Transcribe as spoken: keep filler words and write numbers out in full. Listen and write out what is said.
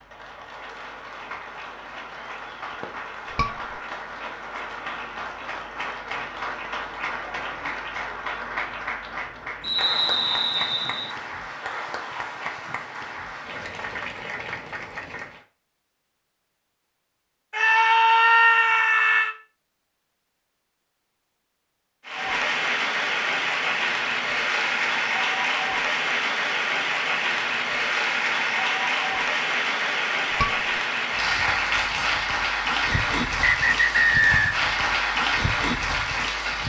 (no speech)